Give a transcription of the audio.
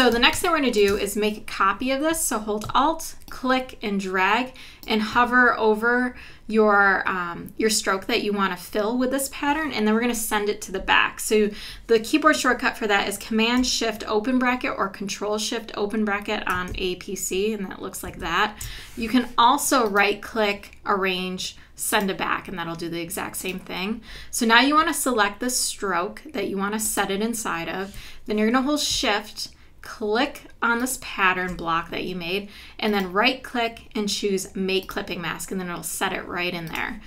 So the next thing we're going to do is make a copy of this. So hold Alt, click, and drag, and hover over your stroke that you want to fill with this pattern, and then we're going to send it to the back. So the keyboard shortcut for that is Command-Shift open bracket or Control-Shift open bracket on a PC, and that looks like that. You can also right-click, arrange, send it back, and that'll do the exact same thing. So now you want to select the stroke that you want to set it inside of. Then you're going to hold Shift, click on this pattern block that you made, and then right click and choose Make Clipping Mask, and then it'll set it right in there.